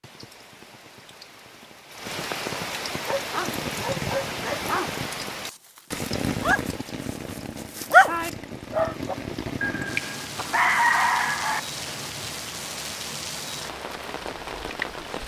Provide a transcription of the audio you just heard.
(no speech)